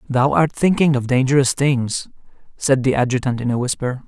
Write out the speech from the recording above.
"Thou art thinking of dangerous things," said the adjutant in a whisper.